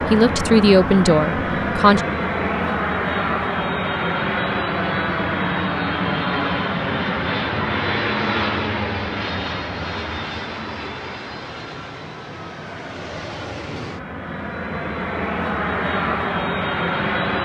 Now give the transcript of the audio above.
He looked through the open door,